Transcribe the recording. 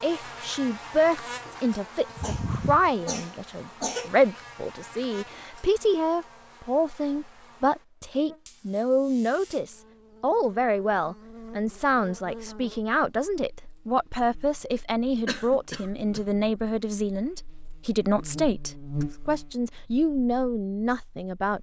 if she bursts into fits of crying that are dreadful to see, pity her, poor thing, but take no notice. All very well, and sounds like speaking out, doesn't it? What purpose, if any, had brought him into the neighbourhood of Zealand? He did not state. Questions. You know nothing about